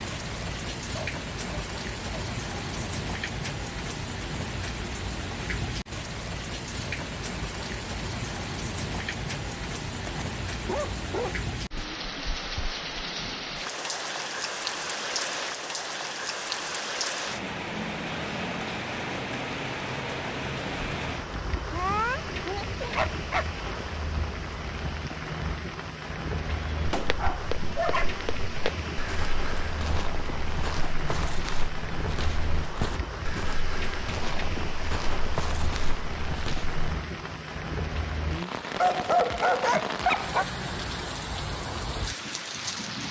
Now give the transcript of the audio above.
(no speech)